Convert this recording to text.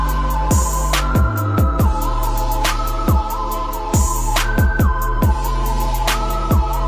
(no speech)